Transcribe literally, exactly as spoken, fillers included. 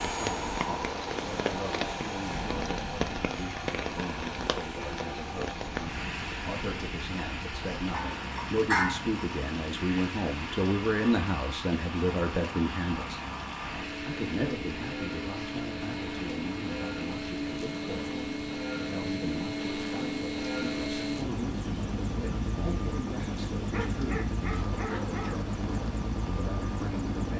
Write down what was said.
Arthur took his hand, but said nothing, nor did he speak again as we went home, till we were in the house and had lit our bedroom candles. I could never be happy without turning back to a man about how much he could live for, without even much he could die for, you know, supposing if only perhaps there was truth in the world, without a claim for